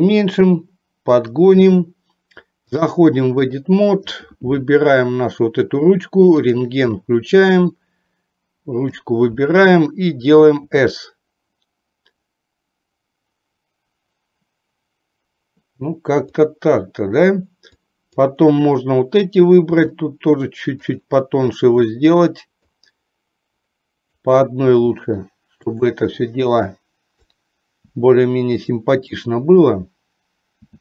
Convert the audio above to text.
Уменьшим, подгоним. Заходим в Edit Mode. Выбираем нашу вот эту ручку. Рентген включаем. Ручку выбираем и делаем S. Ну, как-то так-то, да? Потом можно вот эти выбрать. Тут тоже чуть-чуть потоньше его сделать. По одной лучше, чтобы это все дело более-менее симпатично было.